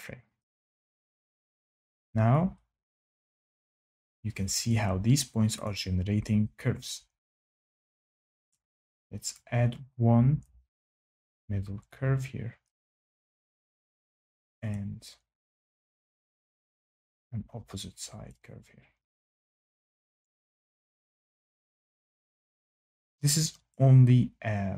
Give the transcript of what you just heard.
frame. Now you can see how these points are generating curves. Let's add one middle curve here and an opposite side curve here. This is only a